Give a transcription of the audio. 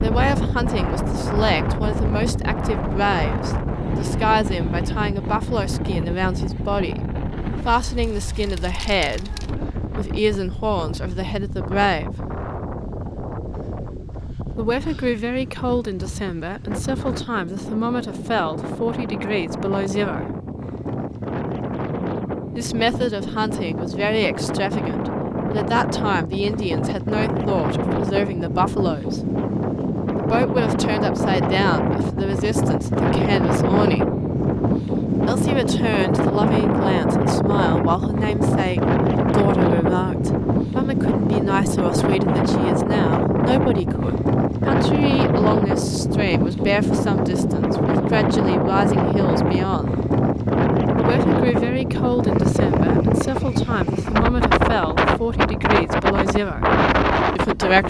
Their way of hunting was to select one of the most active braves, disguise him by tying a buffalo skin around his body, fastening the skin of the head with ears and horns over the head of the brave. The weather grew very cold in December, and several times the thermometer fell to 40 degrees below zero. This method of hunting was very extravagant, but at that time the Indians had no thought of preserving the buffaloes. The boat would have turned upside down but for the resistance of the canvas awning. Elsie returned the loving glance and smile while her namesake daughter remarked, "Mama couldn't be nicer or sweeter than she is now. Nobody could." Country along this stream was bare for some distance, with gradually rising hills beyond. The weather grew very cold in December, and several times the thermometer fell to 40 degrees below zero. Different directions.